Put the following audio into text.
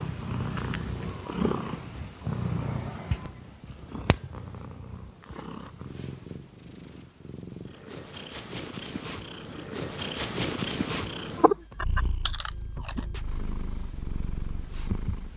(no speech)